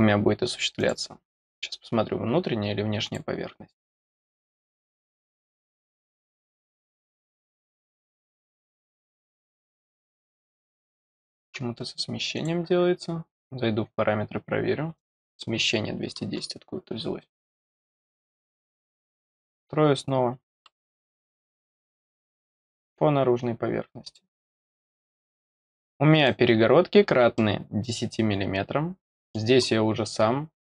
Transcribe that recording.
у меня будет осуществляться. Сейчас посмотрю, внутренняя или внешняя поверхность. Почему-то со смещением делается. Зайду в параметры, проверю. Смещение 210 откуда-то взялось. Трою снова по наружной поверхности. У меня перегородки кратные 10 мм. Здесь я уже сам